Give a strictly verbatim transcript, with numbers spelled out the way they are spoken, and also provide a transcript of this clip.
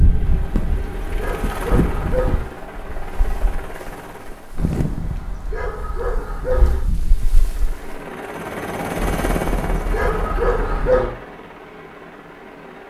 (no speech)